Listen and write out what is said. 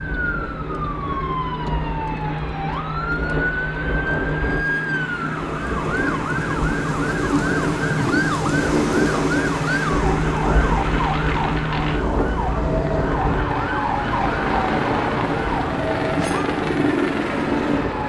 (no speech)